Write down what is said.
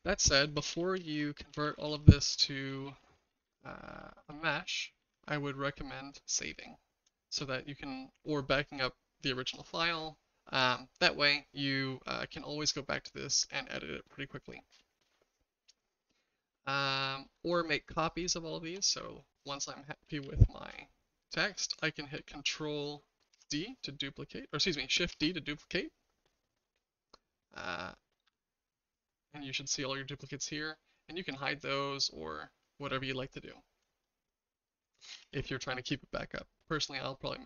That said, before you convert all of this to a mesh, I would recommend saving so that you can, or backing up the original file. That way you can always go back to this and edit it pretty quickly. Or make copies of all of these. So once I'm happy with my text, I can hit Control D to duplicate, or excuse me, Shift D to duplicate. And you should see all your duplicates here, and you can hide those or whatever you like to do if you're trying to keep it back up. Personally, I'll probably